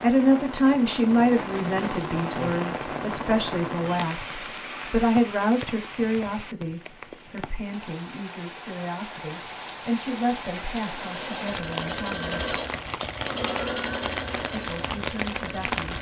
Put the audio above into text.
At another time she might have resented these words, especially the last, but I had roused her curiosity, her panting, eager curiosity, and she let them pass altogether unharmed. Okay, returning to Becky.